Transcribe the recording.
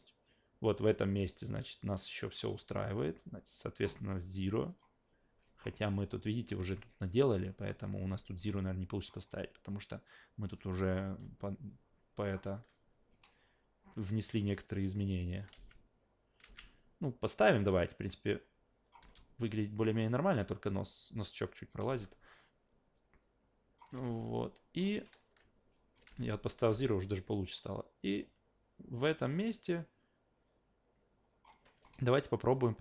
Вот в этом месте, значит, нас еще все устраивает. Значит, соответственно, zero. Хотя мы тут, видите, уже тут наделали, поэтому у нас тут zero, наверное, не получится поставить, потому что мы тут уже внесли некоторые изменения. Ну, поставим, давайте, в принципе, выглядит более-менее нормально, только носочок чуть пролазит. Вот, и я поставил zero, уже даже получше стало. И в этом месте давайте попробуем